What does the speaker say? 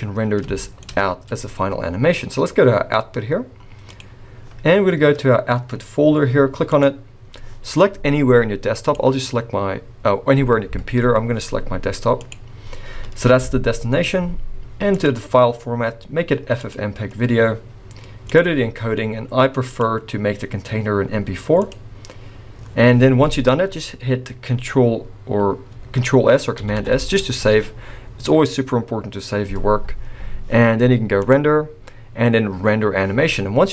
can render this out as a final animation. So let's go to our output here. And we're going to go to our output folder here, click on it, select anywhere in your desktop. I'll just select my, anywhere in your computer, I'm going to select my desktop. So that's the destination. Enter the file format, make it FFmpeg video. Go to the encoding, and I prefer to make the container an MP4. And then once you've done it, just hit Control S or Command S just to save. It's always super important to save your work. And then you can go render, and then render animation. And once